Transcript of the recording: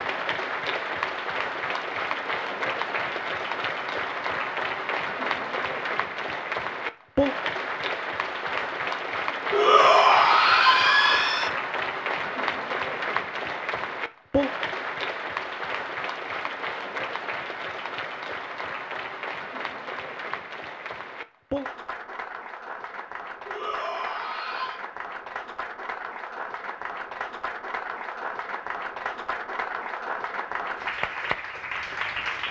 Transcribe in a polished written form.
(no speech)